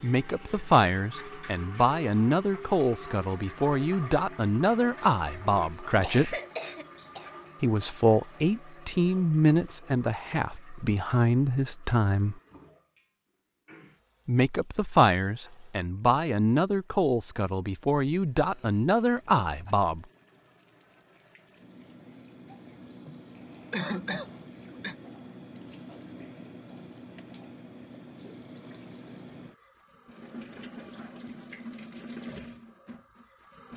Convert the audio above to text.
Make up the fires, and buy another coal scuttle before you dot another I, Bob Cratchit." He was full 18 minutes and a half behind his time. "Make up the fires, and buy another coal scuttle before you dot another I, Bob."